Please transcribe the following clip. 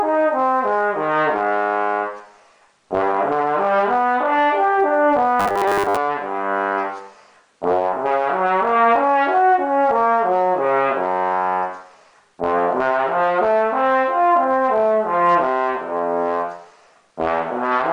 (no speech)